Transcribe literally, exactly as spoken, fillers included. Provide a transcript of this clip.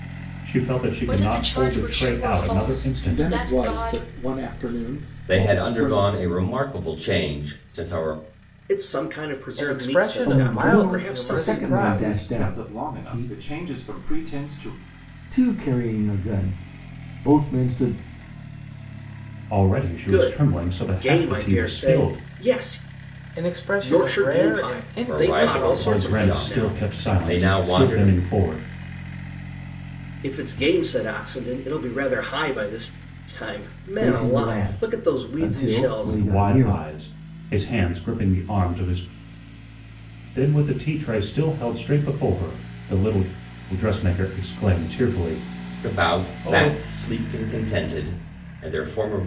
She felt that she could not hold the tray out another instant. Then it was that one afternoon, they had undergone a remarkable change since our... It's some kind of preserved meat. Expression of mild perhaps the second one dashed down. Long enough, it changes from pretense to... Two carrying a gun. Both men stood... Already she Good. was trembling so that half the tea was spilled. Yes. An expression Yorkshire of rare and innocent. They caught all sorts of Brent still kept silent. They now wandered bending forward. If it's game, said Oxenden, it'll be rather high by this time. Man alive, look at those weeds and shells. Wide eyes, his hands gripping the arms of his... Then with the tea tray still held straight before her, the little dressmaker exclaimed tearfully, about that, oh. sleek and contented, and their former